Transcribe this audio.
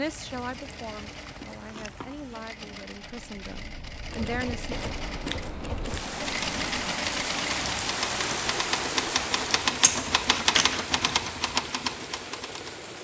This shall I perform while I have any livelihood in Christendom, and their necessity.